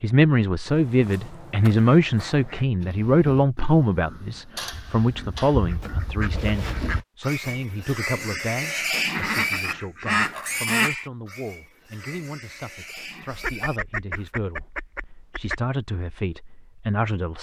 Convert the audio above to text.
His memories were so vivid and his emotions so keen that he wrote a long poem about this, from which the following are 3 stanzas. So saying, he took a couple of dags, a short gun, from a rest on the wall, and giving one to Suffolk, thrust the other into his girdle. She started to her feet and uttered a